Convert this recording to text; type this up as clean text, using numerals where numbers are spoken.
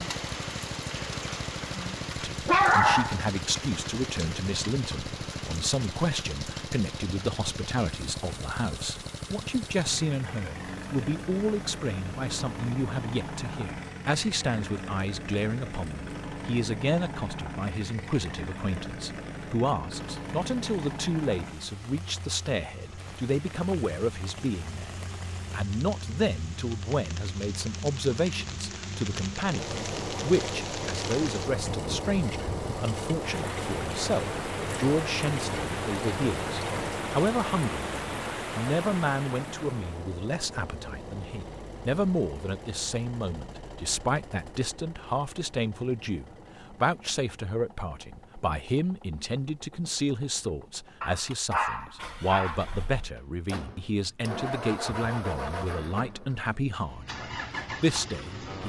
And she can have excuse to return to Miss Linton on some question connected with the hospitalities of the house. What you've just seen and heard will be all explained by something you have yet to hear. As he stands with eyes glaring upon them, he is again accosted by his inquisitive acquaintance, who asks, not until the two ladies have reached the stairhead do they become aware of his being there, and not then till Gwen has made some observations to the companion, which, as those addressed to the stranger, unfortunately for himself, George Shenstone overhears. However hungry, never man went to a meal with less appetite than he, never more than at this same moment, despite that distant, half-disdainful adieu, vouchsafed to her at parting, by him intended to conceal his thoughts as his sufferings, while but the better revealed. He has entered the gates of Llangorren with a light and happy heart. This day